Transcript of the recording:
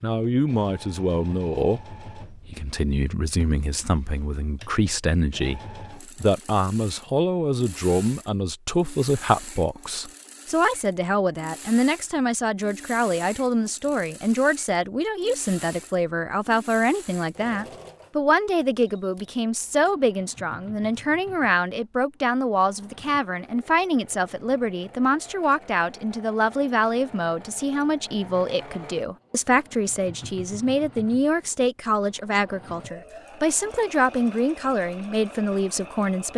Now you might as well know, he continued, resuming his thumping with increased energy, that I'm as hollow as a drum and as tough as a hat box. So I said to hell with that, and the next time I saw George Crowley, I told him the story, and George said, we don't use synthetic flavor, alfalfa, or anything like that. But one day the Gigaboo became so big and strong that in turning around, it broke down the walls of the cavern, and finding itself at liberty, the monster walked out into the lovely Valley of Mo to see how much evil it could do. This factory sage cheese is made at the New York State College of Agriculture by simply dropping green coloring made from the leaves of corn and spinach